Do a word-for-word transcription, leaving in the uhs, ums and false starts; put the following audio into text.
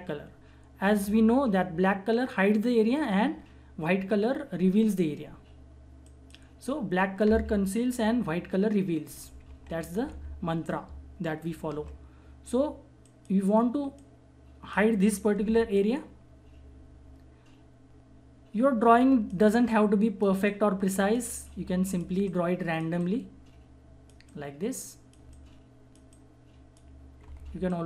color. As we know that black color hides the area and white color reveals the area. So black color conceals and white color reveals. That's the mantra that we follow. So we want to hide this particular area. Your drawing doesn't have to be perfect or precise. You can simply draw it randomly like this. You can